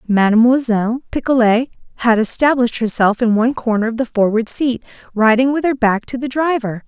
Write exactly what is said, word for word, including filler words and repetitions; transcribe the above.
Mademoiselle Picolet had established herself in one corner of the forward seat, riding with her back to the driver.